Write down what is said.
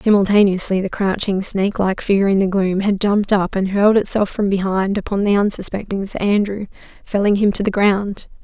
Simultaneously, the crouching, snake-like figure in the gloom had jumped up and hurled itself from behind upon the unsuspecting Sir Andrew, felling him to the ground.